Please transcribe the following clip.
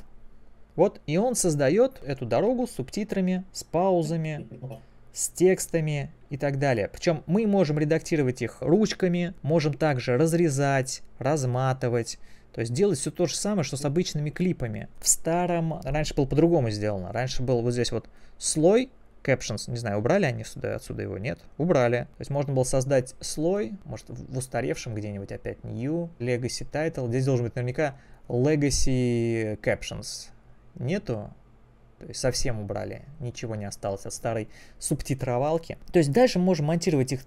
Вот, и он создает эту дорогу с субтитрами, с паузами, с текстами и так далее. Причем мы можем редактировать их ручками, можем также разрезать, разматывать. То есть делать все то же самое, что с обычными клипами. В старом, раньше было по-другому сделано. Раньше был вот здесь вот слой, captions, не знаю, убрали они отсюда его, нет? Убрали. То есть можно было создать слой, может в устаревшем где-нибудь опять new, legacy title. Здесь должен быть наверняка legacy captions. Нету? То есть совсем убрали, ничего не осталось от старой субтитровалки. То есть дальше мы можем монтировать их